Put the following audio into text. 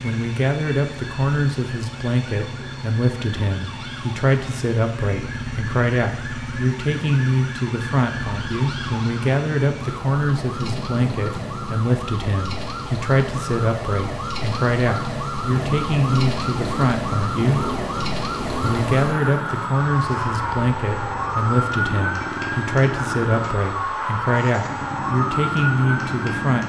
When we gathered up the corners of his blanket and lifted him, he tried to sit upright and cried out, "You're taking me to the front, aren't you?" When we gathered up the corners of his blanket and lifted him, he tried to sit upright and cried out, "You're taking me to the front, aren't you?" When we gathered up the corners of his blanket and lifted him, he tried to sit upright and cried out, "You're taking me to the front,